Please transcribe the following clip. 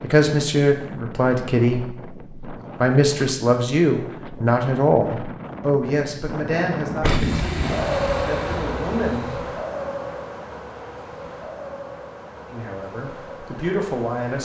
"Because, monsieur," replied Kitty, "my mistress loves you not at all." "Oh, yes, but Madame has not perceived that little woman." However, the beautiful lioness